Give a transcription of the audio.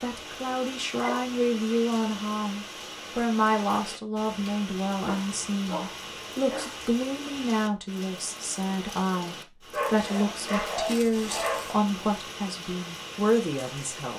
that cloudy shrine we view on high, where my lost love may dwell unseen, looks gloomy now to this sad eye, that looks with tears on what has been. Worthy of his help,